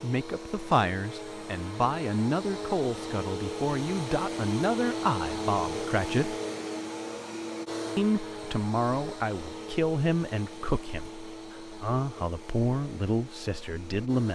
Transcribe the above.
make up the fires, and buy another coal scuttle before you dot another I, Bob Cratchit. Tomorrow I will kill him and cook him. Ah, how the poor little sister did lament.